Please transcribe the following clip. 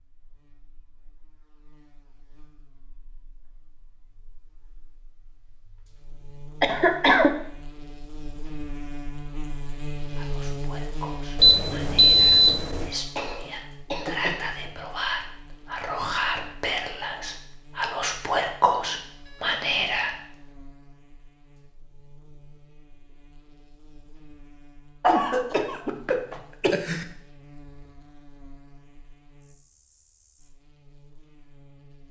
Vamos puercos, manera estudia, trata de probar, arrojar perlas a los puercos, manera.